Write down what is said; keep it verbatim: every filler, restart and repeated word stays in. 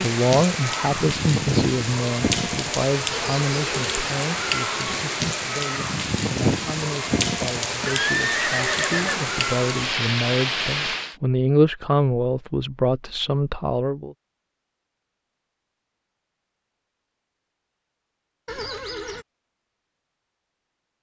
The long and hapless infancy of man requires the combination of parents who are subsistent babes, and that combination requires the virtue of chastity or fidelity to the marriage bed. When the English Commonwealth was brought to some tolerable